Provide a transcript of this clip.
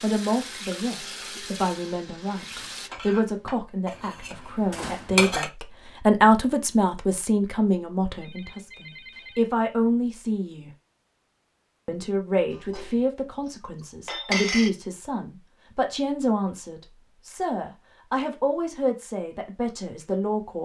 But a month to the west, if I remember right, there was a cock in the act of crowing at daybreak, and out of its mouth was seen coming a motto in Tuscan: "If I only see you." Into a rage with fear of the consequences, and abused his son. But Cienzo answered, "Sir, I have always heard say that better is the law court